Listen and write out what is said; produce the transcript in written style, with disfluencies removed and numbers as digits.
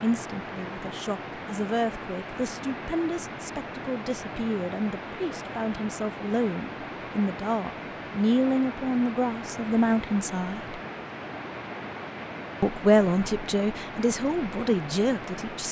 Instantly, with a shock as of earthquake, the stupendous spectacle disappeared, and the priest found himself alone, in the dark, kneeling upon the grass of the mountainside. He walked well on tiptoe, and his whole body jerked at each